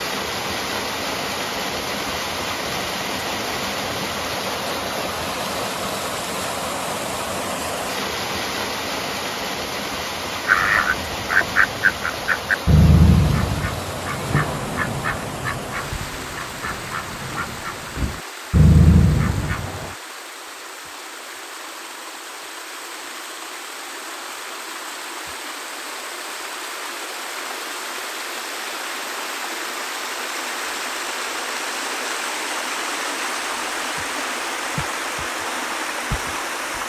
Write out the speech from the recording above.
(no speech)